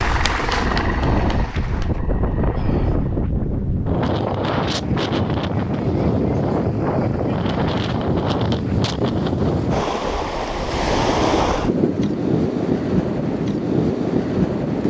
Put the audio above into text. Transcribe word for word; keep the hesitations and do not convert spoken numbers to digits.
(no speech)